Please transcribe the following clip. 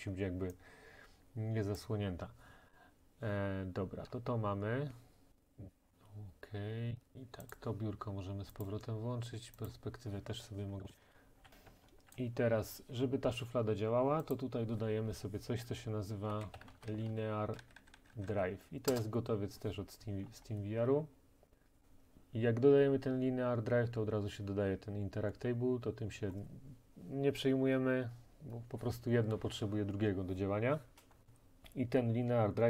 musi być jakby niezasłonięta. Dobra, to mamy. Ok, i tak, to biurko możemy z powrotem włączyć, perspektywę też sobie mogę. I teraz, żeby ta szuflada działała, to tutaj dodajemy sobie coś, co się nazywa Linear Drive. I to jest gotowiec też od SteamVR-u. I jak dodajemy ten Linear Drive, to od razu się dodaje ten Interactable, to tym się nie przejmujemy, bo po prostu jedno potrzebuje drugiego do działania. I ten Linear Drive